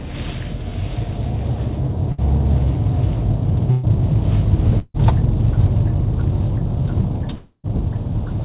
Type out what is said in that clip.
(no speech)